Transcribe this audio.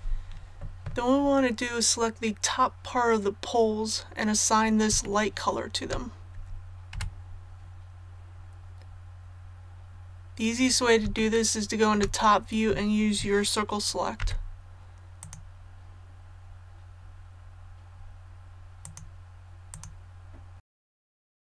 Then what we want to do is select the top part of the poles and assign this light color to them. The easiest way to do this is to go into top view and use your circle select.